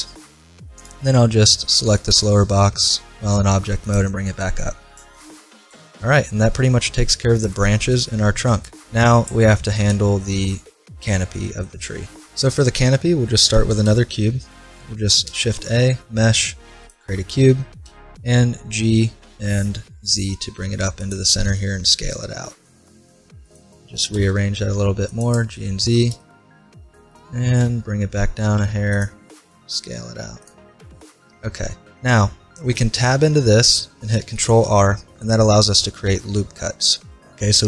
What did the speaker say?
Then I'll just select this lower box while in object mode and bring it back up. Alright, and that pretty much takes care of the branches in our trunk. Now we have to handle the canopy of the tree. So for the canopy, we'll just start with another cube. We'll just Shift A, Mesh, create a cube, and G and Z to bring it up into the center here and scale it out. Just rearrange that a little bit more, G and Z, and bring it back down a hair, scale it out. Okay, now we can tab into this and hit Control R, and that allows us to create loop cuts. Okay, so